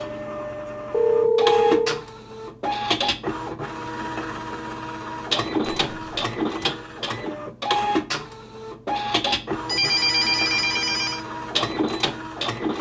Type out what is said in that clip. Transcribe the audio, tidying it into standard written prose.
(no speech)